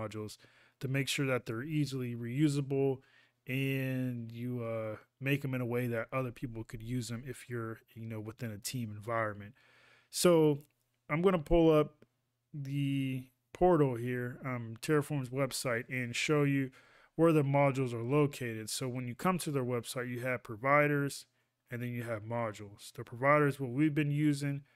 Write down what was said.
modules to make sure that they're easily reusable, and you make them in a way that other people could use them if you're, you know, within a team environment. So I'm going to pull up the portal here, Terraform's website, and show you where the modules are located. So when you come to their website, you have providers and then you have modules. The providers, what we've been using,